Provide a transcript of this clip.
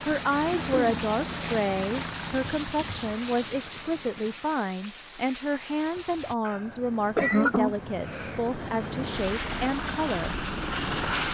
Her eyes were a dark gray, her complexion was exquisitely fine, and her hands and arms remarkably delicate, both as to shape and color.